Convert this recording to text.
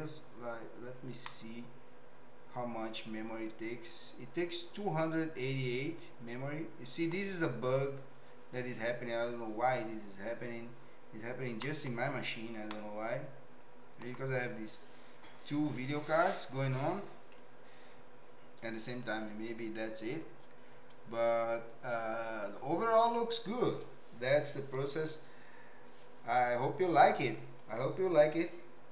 Just like, let me see how much memory it takes. It takes 288 memory. You see, this is a bug that is happening. I don't know why this is happening. It's happening just in my machine. I don't know why. Because I have these two video cards going on at the same time. Maybe that's it. But the overall looks good. That's the process. I hope you like it.